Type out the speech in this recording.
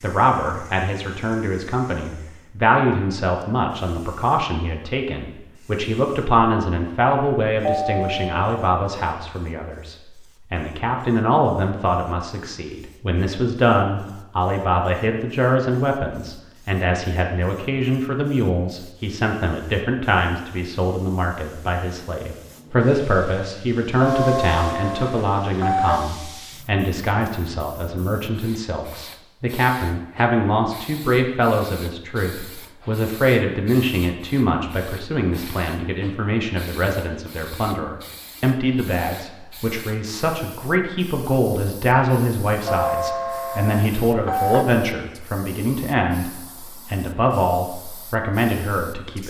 The robber, at his return to his company, valued himself much on the precaution he had taken, which he looked upon as an infallible way of distinguishing Ali Baba's house from the others. And the captain and all of them thought it must succeed. When this was done, Ali Baba hid the jars and weapons, and as he had no occasion for the mules, he sent them at different times to be sold in the market by his slave. For this purpose, he returned to the town and took a lodging in a khan, and disguised himself as a merchant in silks. The captain, having lost 2 brave fellows of his troop, was afraid of diminishing it too much by pursuing this plan to get information of the residence of their plunderer, emptied the bags, which raised such a great heap of gold as dazzled his wife's eyes, and then he told her the whole adventure from beginning to end, and above all, recommended her to keep